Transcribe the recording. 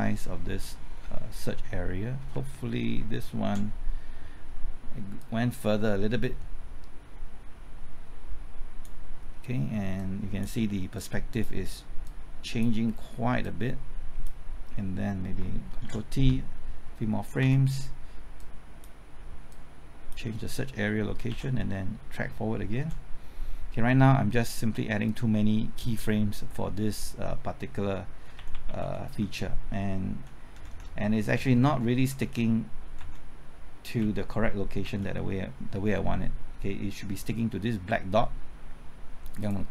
size of this search area. Hopefully this one went further a little bit. Okay, and you can see the perspective is changing quite a bit. And then maybe Control T, a few more frames, change the search area location, and then track forward again. Okay, right now I'm just simply adding too many keyframes for this particular feature, and it's actually not really sticking to the correct location that the way I want it. Okay, it should be sticking to this black dot. Okay, I'm going to